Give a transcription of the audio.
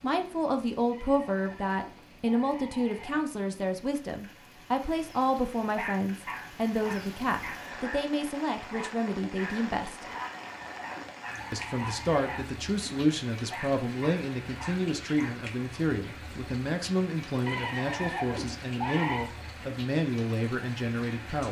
Mindful of the old proverb that, in a multitude of counselors there is wisdom, I place all before my friends, and those of the cat, that they may select which remedy they deem best. From the start that the true solution of this problem lay in the continuous treatment of the material, with the maximum employment of natural forces and the minimal of manual labor and generated power.